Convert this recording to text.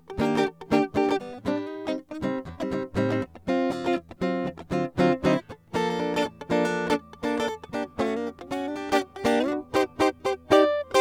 (no speech)